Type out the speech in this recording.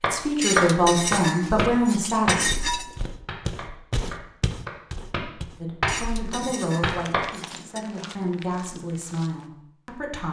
Its features involve fan, but wearing a static. Showing a double row of white teeth instead of a thin, ghastly smile. Separate